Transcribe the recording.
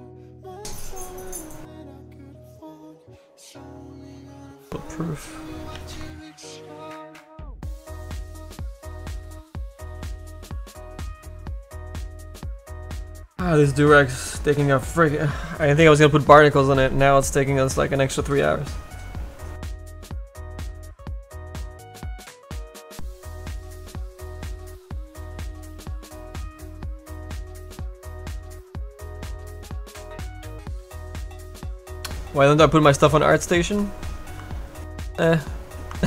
Proof. Ah, this Durag's taking a friggin'. I think I was gonna put barnacles on it, now it's taking us like an extra 3 hours. Why don't I put my stuff on ArtStation?